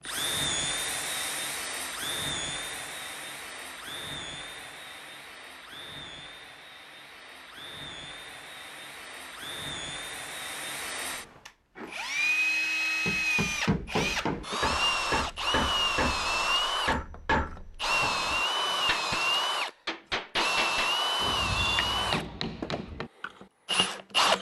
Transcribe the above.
(no speech)